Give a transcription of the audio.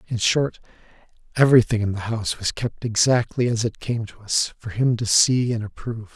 In short, everything in the house was kept exactly as it came to us, for him to see and approve.